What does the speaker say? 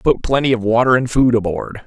Put plenty of water and food aboard.